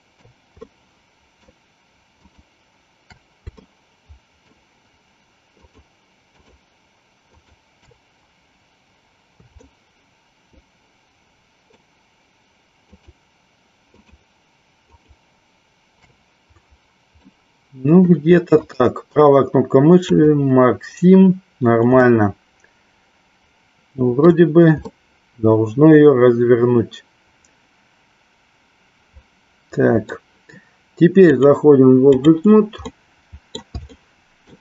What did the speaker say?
Ну, где-то так. Правая кнопка мыши, Максим, нормально. Ну, вроде бы должно ее развернуть. Так. Теперь заходим в Object Mode.